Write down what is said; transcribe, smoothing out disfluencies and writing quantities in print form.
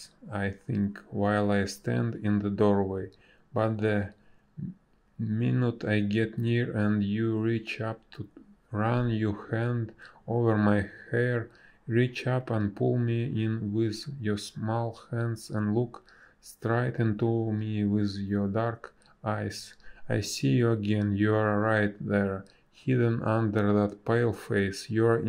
I think, while I stand in the doorway, but the minute I get near and you reach up to run your hand over my hair, reach up and pull me in with your small hands and look straight into me with your dark eyes. I see you again. You are right there, hidden under that pale face. You are